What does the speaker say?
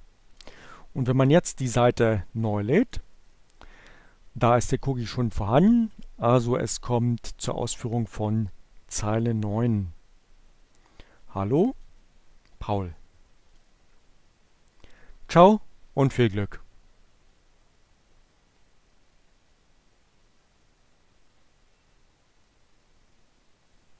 Und wenn man jetzt die Seite neu lädt, da ist der Cookie schon vorhanden, also es kommt zur Ausführung von Zeile 9. Hallo, Paul. Ciao und viel Glück.